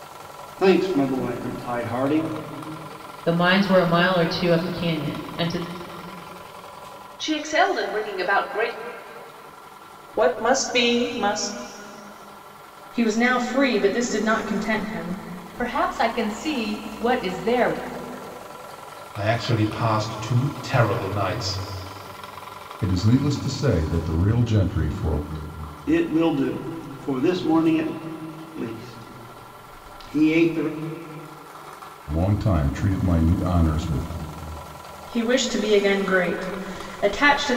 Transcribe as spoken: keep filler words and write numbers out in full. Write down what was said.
Thanks, my boy, replied Hardy. The mines were a mile or two up the canyon, and to... She excelled in bringing about great... What must be, must... He was now free, but this did not content him. Perhaps I can see what is there. I actually passed two terrible nights. It is needless to say that the real gentry folk... It will do, for this morning at least. He ate the... A long time treated my new honors with... He wished to be again great. Attached to